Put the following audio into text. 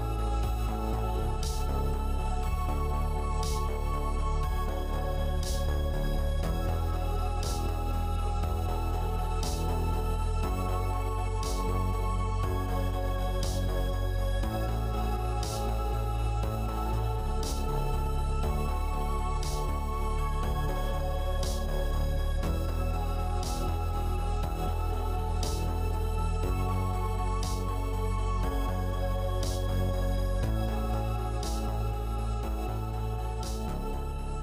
(no speech)